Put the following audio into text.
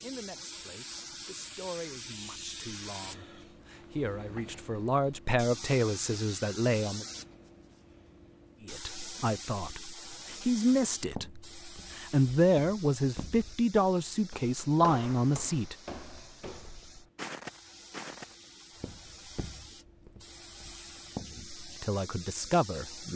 In the next place, the story is much too long. Here I reached for a large pair of tailor's scissors that lay on the... I thought. He's missed it. And there was his $50 suitcase lying on the seat. Till I could discover